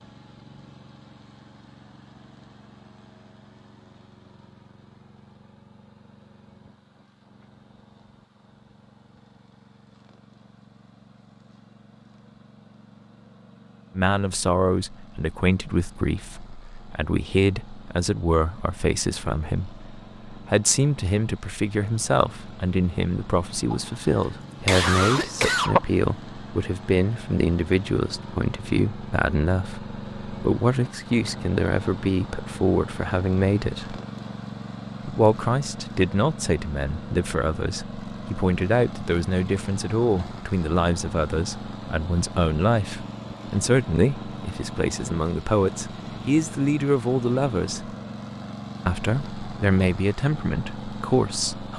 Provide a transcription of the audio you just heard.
Man of sorrows and acquainted with grief, and we hid, as it were, our faces from him, had seemed to him to prefigure himself, and in him the prophecy was fulfilled. To have made such an appeal would have been, from the individualist point of view, bad enough, but what excuse can there ever be put forward for having made it? While Christ did not say to men, live for others, he pointed out that there was no difference at all between the lives of others and one's own life. And certainly, if his place is among the poets, he is the leader of all the lovers. After, there may be a temperament, coarse,